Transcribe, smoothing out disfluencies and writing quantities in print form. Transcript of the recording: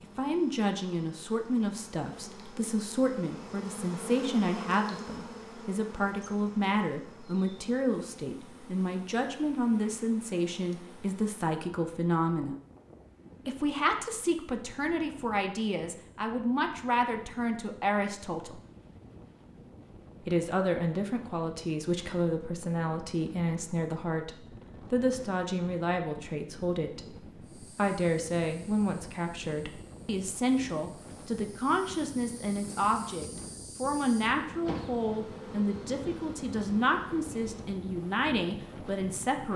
If I am judging an assortment of stuffs, this assortment, or the sensation I have of them, is a particle of matter, a material state, and my judgment on this sensation is the psychical phenomena. If we had to seek paternity for ideas, I would much rather turn to Aristotle. It is other and different qualities which color the personality and ensnare the heart, though the stodgy and reliable traits hold it. I dare say, when once captured, essential to the consciousness and its object form a natural whole, and the difficulty does not consist in uniting, but in separating.